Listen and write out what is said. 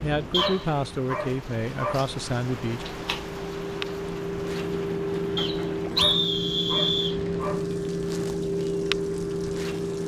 He had quickly passed over Cape May across the sandy beach.